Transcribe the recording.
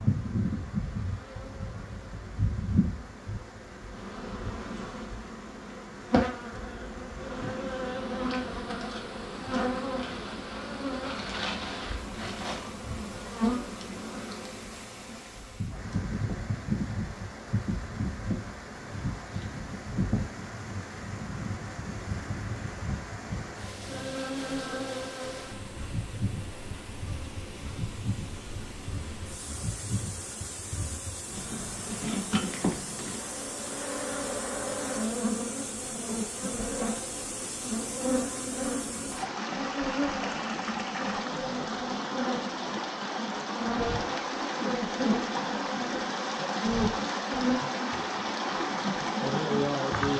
(no speech)